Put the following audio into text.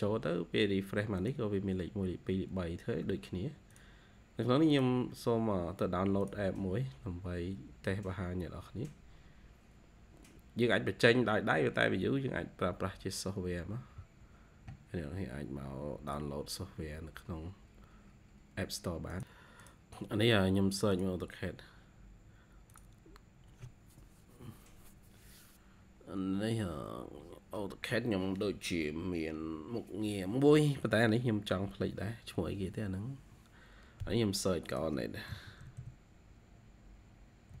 chỗ tới về refresh mà nick vì mình lịch mùi bị 7 thế được nhỉ được nó nhầm so mà tự download app muối làm vậy tè bà hai nhỉ đó nhỉ nhưng ảnh bị tranh đại đáy tay bị giữ nhưng ảnh pra chế software mà thì ảnh bảo download software được không App Store bán anh ấy là nhầm search mà được hết anh ấy AutoCAD nhầm đôi chuyện miền một nghề vui và tay anh ấy nhầm trong lịch đấy mỗi kia thế anh ấy nhầm search còn này